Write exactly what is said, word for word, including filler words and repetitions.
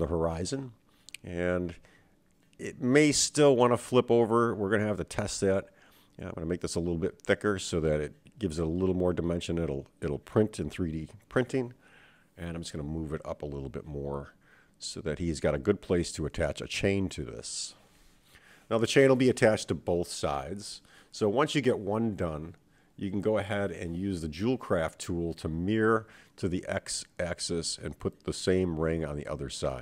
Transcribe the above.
the horizon. And it may still want to flip over. We're going to have to test that. Yeah, I'm going to make this a little bit thicker so that it gives it a little more dimension. It'll, it'll print in three D printing. And I'm just going to move it up a little bit more so that he's got a good place to attach a chain to this. Now the chain will be attached to both sides. So once you get one done, you can go ahead and use the Jewelcraft tool to mirror to the X-axis and put the same ring on the other side.